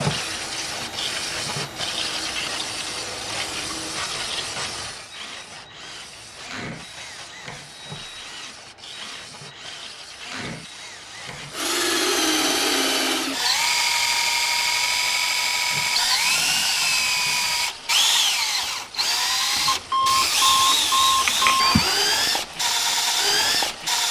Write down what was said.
(no speech)